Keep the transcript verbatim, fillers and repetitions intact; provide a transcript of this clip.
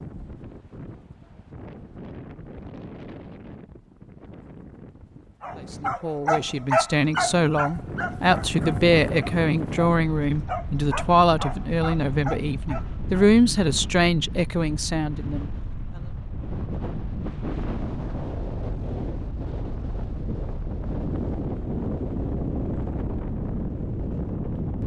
In the hall where she had been standing so long, out through the bare, echoing drawing room into the twilight of an early November evening. The rooms had a strange echoing sound in them.